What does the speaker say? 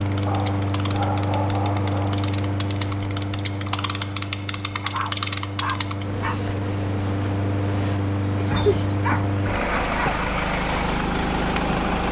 (no speech)